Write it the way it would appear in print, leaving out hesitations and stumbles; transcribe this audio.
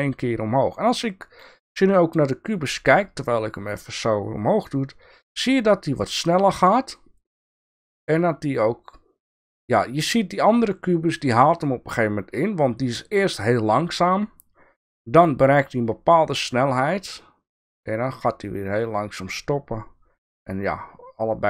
1 keer omhoog. En als je nu ook naar de kubus kijkt, terwijl ik hem even zo omhoog doe, zie je dat hij wat sneller gaat. En dat hij ook, ja, je ziet die andere kubus, die haalt hem op een gegeven moment in, want die is eerst heel langzaam. Dan bereikt hij een bepaalde snelheid. En dan gaat hij weer heel langzaam stoppen. En ja, allebei